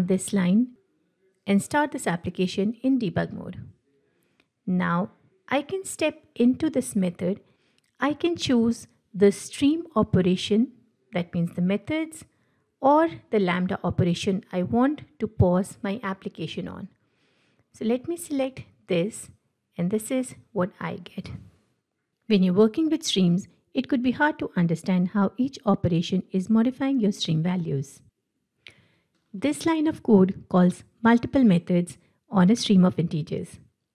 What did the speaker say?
this line and start this application in debug mode. Now I can step into this method. I can choose the stream operation, that means the methods, or the lambda operation I want to pause my application on. So let me select this, and this is what I get. When you're working with streams, it could be hard to understand how each operation is modifying your stream values. This line of code calls multiple methods on a stream of integers.